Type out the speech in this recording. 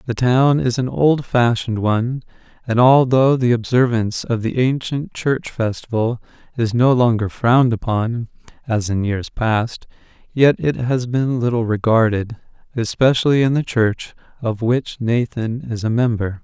The town is an old-fashioned one, and although the observance of the ancient church festival is no longer frowned upon, as in years past, yet it has been little regarded, especially in the church of which Nathan is a member.